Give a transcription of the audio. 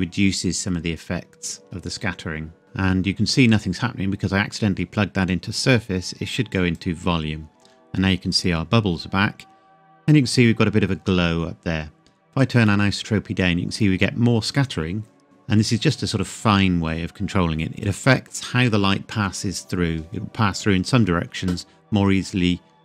reduces some of the effects of the scattering. And you can see nothing's happening because I accidentally plugged that into surface. It should go into volume. And now you can see our bubbles are back. And you can see we've got a bit of a glow up there. If I turn anisotropy down, you can see we get more scattering. And this is just a sort of fine way of controlling it. It affects how the light passes through. It will pass through in some directions more easily